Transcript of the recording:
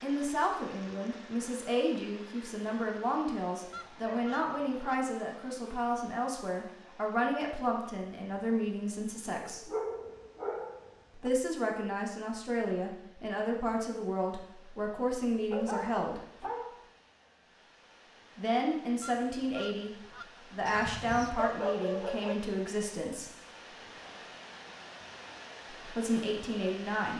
In the south of England, Mrs. A. Duke keeps a number of longtails that, when not winning prizes at Crystal Palace and elsewhere, are running at Plumpton and other meetings in Sussex. This is recognized in Australia and other parts of the world where coursing meetings are held. Then, in 1780, the Ashdown Park meeting came into existence. Was in 1889.